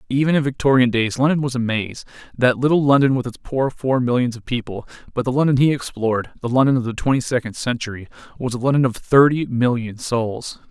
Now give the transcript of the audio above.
Even in Victorian days, London was a maze, that little London with its poor 4 millions of people. But the London he explored, the London of the 22nd century, was a London of 30 million souls.